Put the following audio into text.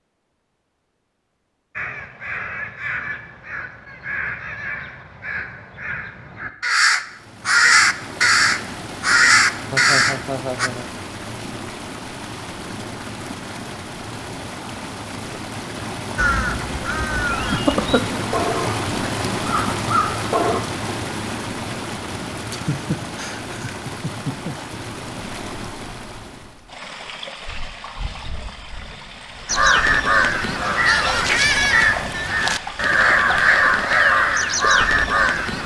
(no speech)